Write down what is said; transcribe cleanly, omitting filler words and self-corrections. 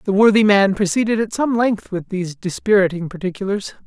The worthy man proceeded at some length with these dispiriting particulars,